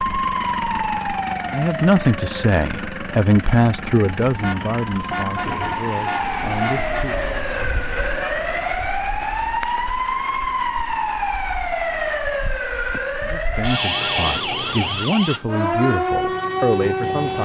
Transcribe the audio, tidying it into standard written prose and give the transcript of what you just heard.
I have nothing to say, having passed through a dozen garden spots of the world on this tour. This vantage spot is wonderfully beautiful. Early for some